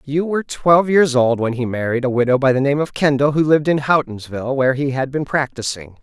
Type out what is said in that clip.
You were 12 years old when he married a widow by the name of Kendall who lived in Houghtonsville, where he had been practicing.